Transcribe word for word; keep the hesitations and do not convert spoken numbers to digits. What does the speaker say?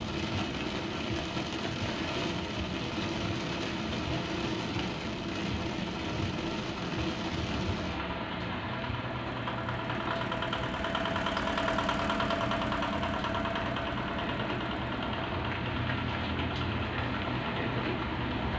(no speech)